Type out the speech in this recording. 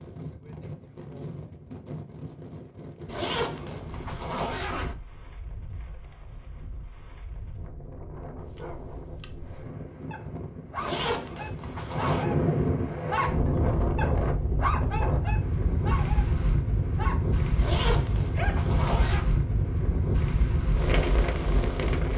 Waiting to hold.